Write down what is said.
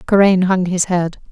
Karain hung his head.